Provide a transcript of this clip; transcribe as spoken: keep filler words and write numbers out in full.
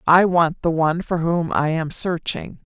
I want the one for whom I am searching.